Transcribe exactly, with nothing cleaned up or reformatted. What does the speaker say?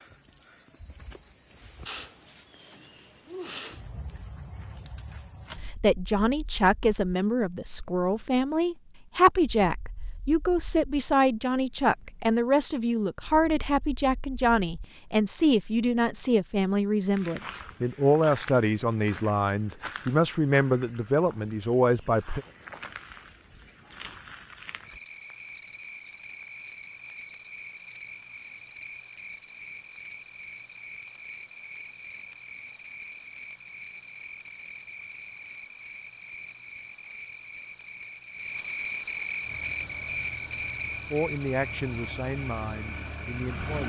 That Johnny Chuck is a member of the squirrel family? Happy Jack, you go sit beside Johnny Chuck, and the rest of you look hard at Happy Jack and Johnny, and see if you do not see a family resemblance. In all our studies on these lines, you must remember that development is always by... or in the action of the same mind in the employment